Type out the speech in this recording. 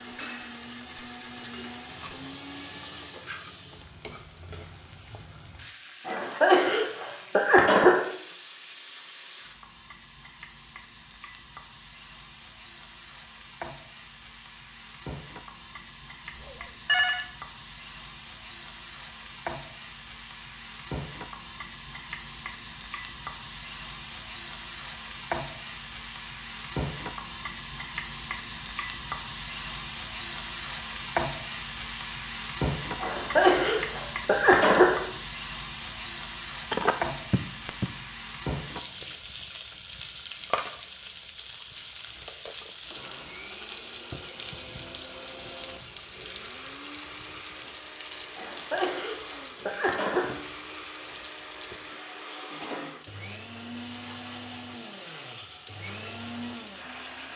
(no speech)